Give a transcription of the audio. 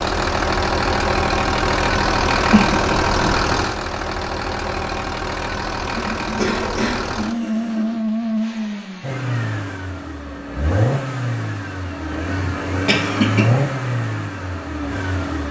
(no speech)